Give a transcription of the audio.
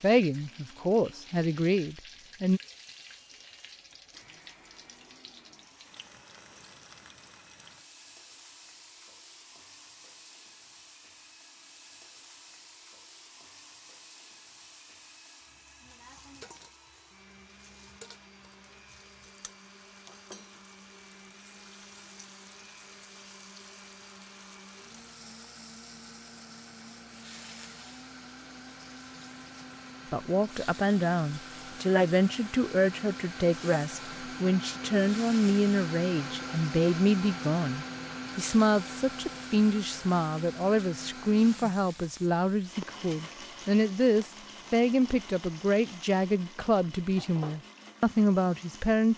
Fagin, of course, had agreed, and but walked up and down, till I ventured to urge her to take rest, when she turned on me in a rage, and bade me be gone. He smiled such a fiendish smile that Oliver screamed for help as loud as he could, and at this, Fagin picked up a great jagged club to beat him with. Nothing about his parents